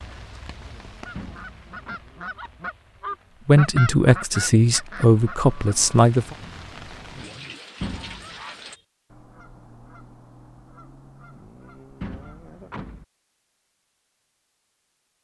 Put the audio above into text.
Went into ecstasies over couplets like the